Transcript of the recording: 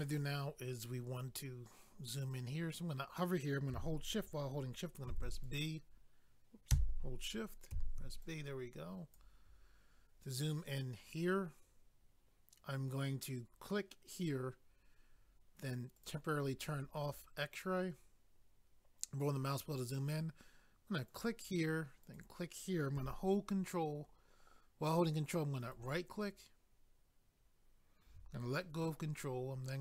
do now is we want to zoom in here. So I'm going to hover here. I'm going to hold shift. While holding shift, I'm going to press B. Oops. Hold shift, press B. There we go. To zoom in here, I'm going to click here, then temporarily turn off X-ray. Roll the mouse wheel to zoom in. I'm going to click here, then click here. I'm going to hold control. While holding control, I'm going to right click and let go of control. I'm then